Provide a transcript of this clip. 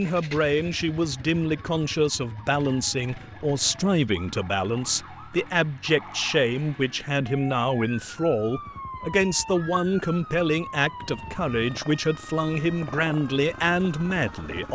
In her brain, she was dimly conscious of balancing, or striving to balance, the abject shame which had him now in thrall, against the one compelling act of courage which had flung him grandly and madly